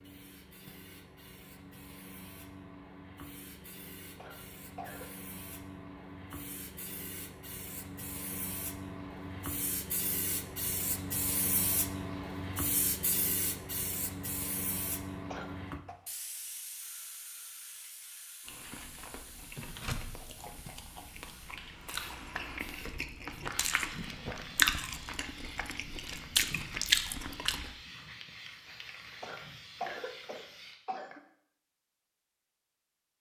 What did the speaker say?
(no speech)